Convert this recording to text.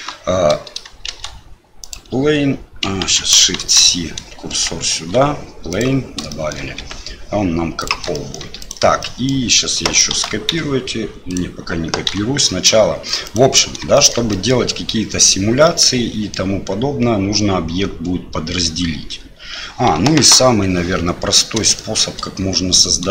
Plane, сейчас Shift-C, курсор сюда, Plane добавили, а он нам как пол будет. Так, и сейчас я еще скопирую эти, не, пока не копирую сначала. В общем, да, чтобы делать какие-то симуляции и тому подобное, нужно объект будет подразделить. Ну и самый, наверное, простой способ, как можно создать